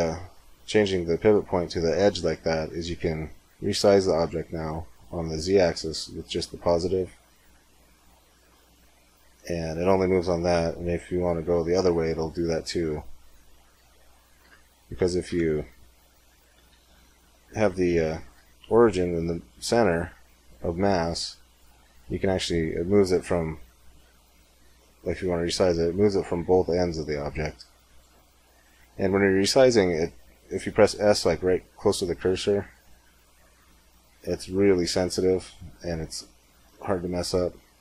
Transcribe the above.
changing the pivot point to the edge like that is you can resize the object now on the z-axis with just the positive, and it only moves on that, and if you want to go the other way it'll do that too, because if you have the origin in the center of mass, you can actually, it moves it from, like if you want to resize it, it moves it from both ends of the object. And when you're resizing it, if you press S like right close to the cursor, it's really sensitive and it's hard to mess up.